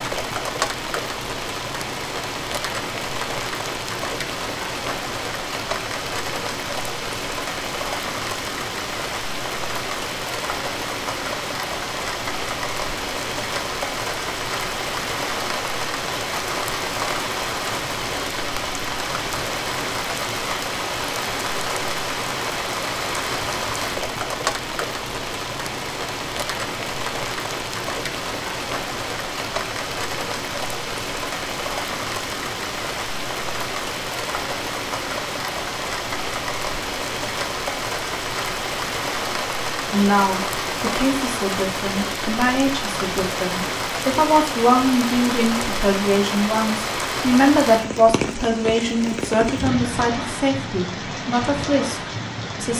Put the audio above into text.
Now, the cases are different, the managers are different. If I was wrong in building the persuasion once, remember that it was the persuasion exerted on the side of safety, not of risk. It's a